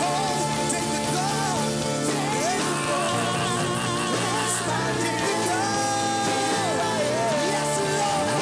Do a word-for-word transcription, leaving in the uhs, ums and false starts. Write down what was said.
(no speech)